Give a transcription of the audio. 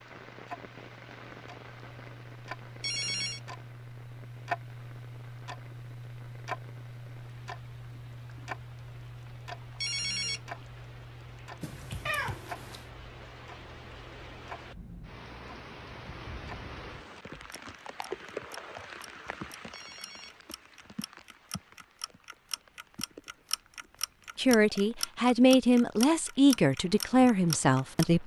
Purity had made him less eager to declare himself.